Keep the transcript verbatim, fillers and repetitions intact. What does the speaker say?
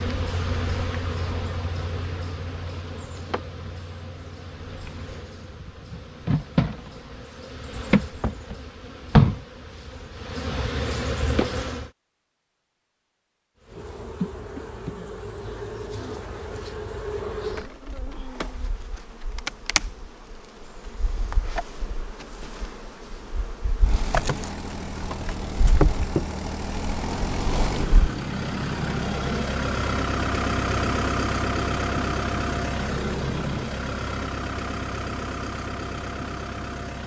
(no speech)